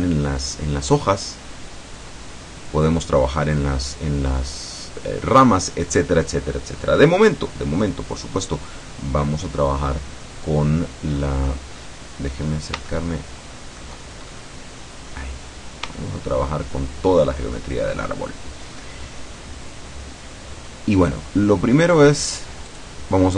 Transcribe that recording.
en las hojas, podemos trabajar en las ramas, etcétera, etcétera, etcétera. De momento, por supuesto, vamos a trabajar con déjenme acercarme. Ahí. Vamos a trabajar con toda la geometría del árbol. Y bueno, lo primero es, vamos